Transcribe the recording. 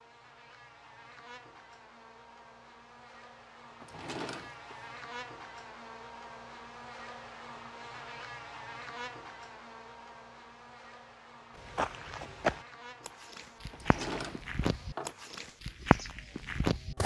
(no speech)